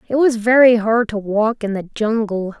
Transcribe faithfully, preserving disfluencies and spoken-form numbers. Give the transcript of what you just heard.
It was very hard to walk in the jungle.